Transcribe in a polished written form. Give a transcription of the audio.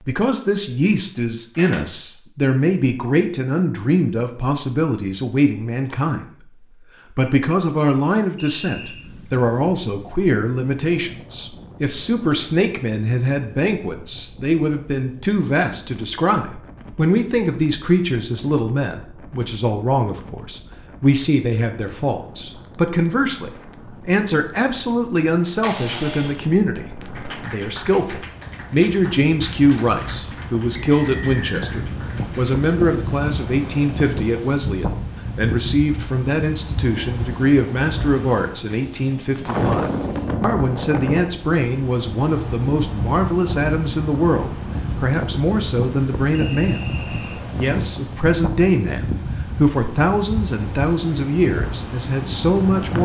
Because this yeast is in us, there may be great and undreamed of possibilities awaiting mankind. But because of our line of descent, there are also queer limitations. If super snake men had had banquets, they would have been too vast to describe. When we think of these creatures as little men, which is all wrong of course, we see they have their faults. But conversely, ants are absolutely unselfish within the community. They are skillful. Major James Q. Rice, who was killed at Winchester, was a member of the class of 1850 at Wesleyan and received from that institution the degree of Master of Arts in 1855. Darwin said the ant's brain was one of the most marvelous atoms in the world, perhaps more so than the brain of man. Yes, of present-day man, who for thousands and thousands of years has had so much more